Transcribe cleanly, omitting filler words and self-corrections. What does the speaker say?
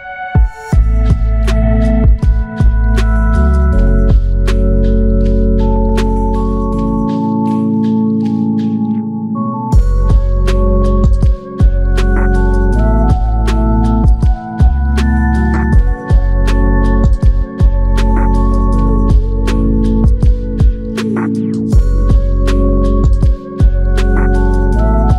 (no speech)